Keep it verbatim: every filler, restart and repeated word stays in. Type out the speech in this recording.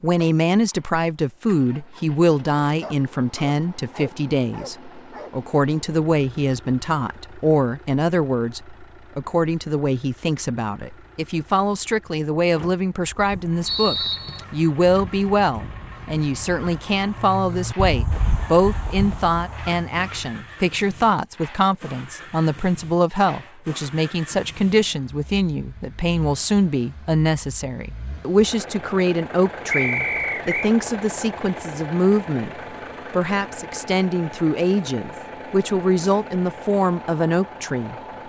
When a man is deprived of food, he will die in from ten to fifty days, according to the way he has been taught, or, in other words, according to the way he thinks about it. If you follow strictly the way of living prescribed in this book, you will be well, and you certainly can follow this way, both in thought and action. Fix your thoughts with confidence on the principle of health, which is making such conditions within you that pain will soon be unnecessary. It wishes to create an oak tree. It thinks of the sequences of movement, perhaps extending through ages, which will result in the form of an oak tree.